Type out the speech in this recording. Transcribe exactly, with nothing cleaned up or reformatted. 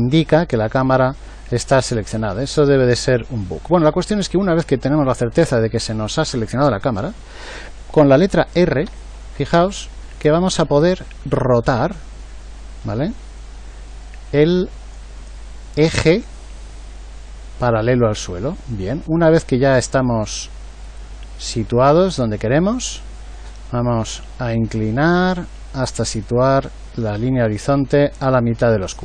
indica que la cámara está seleccionada. Eso debe de ser un bug. Bueno, la cuestión es que una vez que tenemos la certeza de que se nos ha seleccionado la cámara, con la letra R, fijaos que vamos a poder rotar, ¿vale?, el eje paralelo al suelo. Bien, una vez que ya estamos situados donde queremos, vamos a inclinar hasta situar la línea horizonte a la mitad de los cubos.